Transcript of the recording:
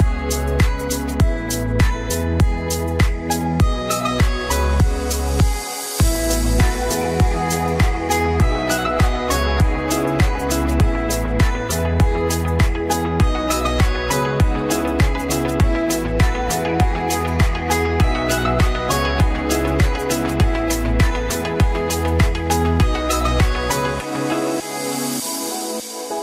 (no speech)